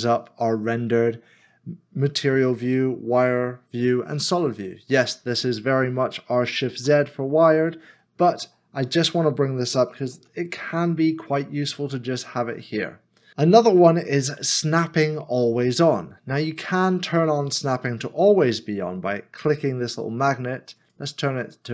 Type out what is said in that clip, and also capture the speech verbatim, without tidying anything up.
up our rendered material view, wire view, and solid view. Yes, this is very much R Shift Z for wired, but I just want to bring this up because it can be quite useful to just have it here. Another one is snapping always on. Now you can turn on snapping to always be on by clicking this little magnet. Let's turn it to